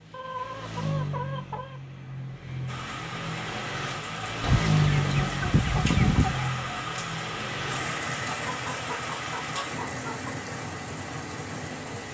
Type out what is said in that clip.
(no speech)